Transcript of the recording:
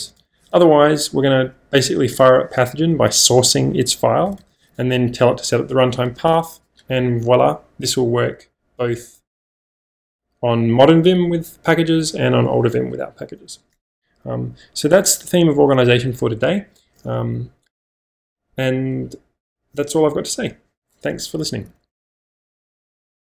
Otherwise, we're going to basically fire up Pathogen by sourcing its file and then tell it to set up the runtime path, and voila, this will work both on modern Vim with packages and on older Vim without packages. So that's the theme of organization for today, and that's all I've got to say. Thanks for listening.